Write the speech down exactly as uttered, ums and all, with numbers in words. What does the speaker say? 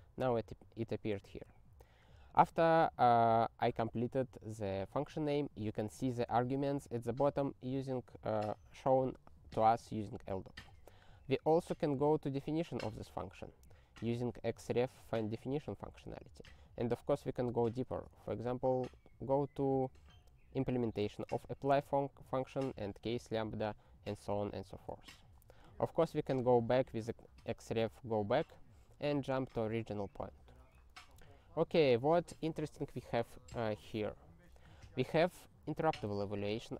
Now it, it appeared here. After uh, I completed the function name, you can see the arguments at the bottom using uh, shown to us using L D O C. We also can go to definition of this function using xref find definition functionality. And of course we can go deeper. For example, go to implementation of apply fun function and case lambda and so on and so forth. Of course we can go back with the xref go back and jump to original point. Okay, what interesting we have uh, here? We have interruptible evaluation